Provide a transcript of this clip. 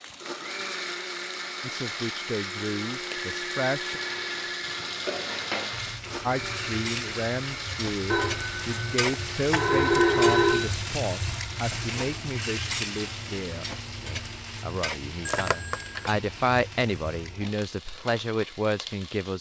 each of which they grew was fresh ice cream ran through with gates so great a charm to the spot as to make me wish to live there. A rather unique honor. I defy anybody who knows the pleasure which words can give us